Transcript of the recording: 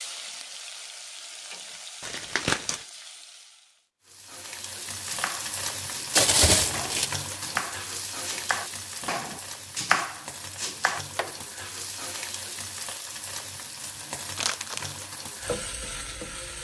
(no speech)